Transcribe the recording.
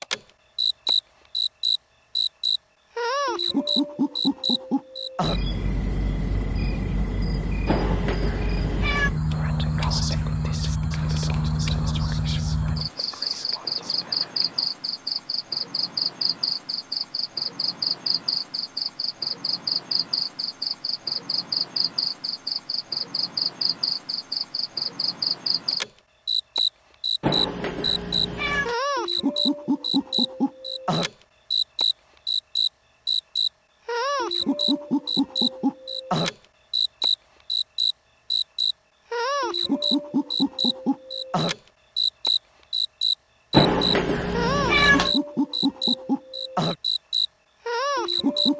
(no speech)